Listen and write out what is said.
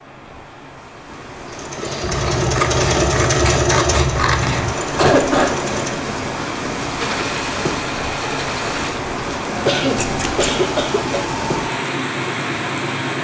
(no speech)